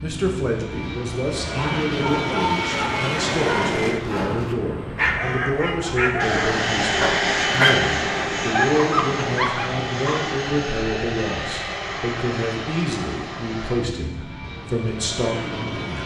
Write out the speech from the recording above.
Mr. Fledgeby was thus angrily reproached, and a step was heard at the outer door, and the door was heard open hastily. No, the world would have had no irreparable loss, but could have easily replaced him from its stock.